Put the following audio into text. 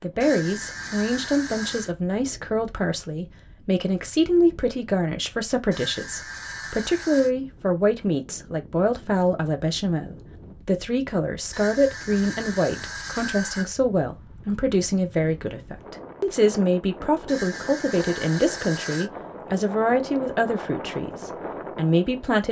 The berries, arranged on bunches of nice curled parsley, make an exceedingly pretty garnish for supper dishes, particularly for white meats like boiled fowl à la béchamel, the 3 colors scarlet, green and white contrasting so well and producing a very good effect. Quinces may be profitably cultivated in this country as a variety with other fruit trees, and may be planted